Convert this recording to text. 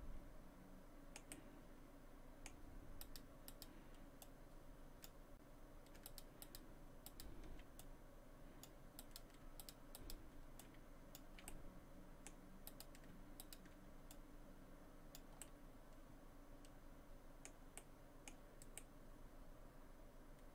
(no speech)